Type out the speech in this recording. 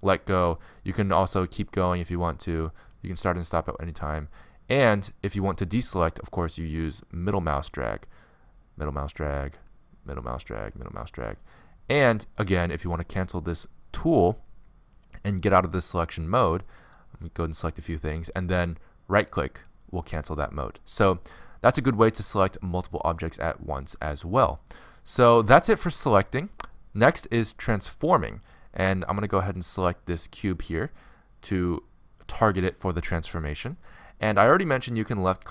let go. You can also keep going if you want to. You can start and stop at any time. And if you want to deselect, of course, you use middle mouse drag, middle mouse drag, middle mouse drag, middle mouse drag. And again, if you want to cancel this tool and get out of this selection mode, let me go ahead and select a few things, and then right click will cancel that mode. So that's a good way to select multiple objects at once as well. So that's it for selecting. Next is transforming, and I'm going to go ahead and select this cube here to target it for the transformation. And I already mentioned you can left